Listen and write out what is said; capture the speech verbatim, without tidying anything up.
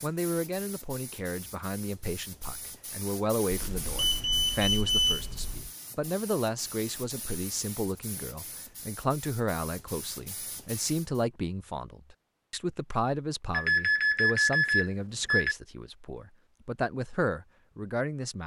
When they were again in the pony carriage behind the impatient Puck, and were well away from the door, Fanny was the first to speak. But nevertheless, Grace was a pretty, simple-looking girl, and clung to her ally closely, and seemed to like being fondled. Mixed with the pride of his poverty, there was some feeling of disgrace that he was poor, but that with her, regarding this matter,